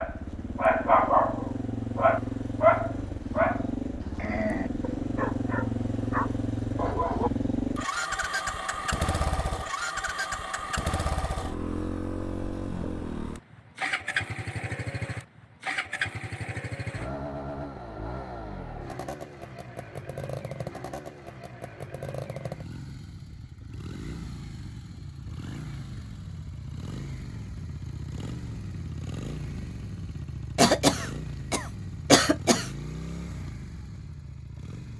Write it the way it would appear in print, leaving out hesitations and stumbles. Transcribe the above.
(no speech)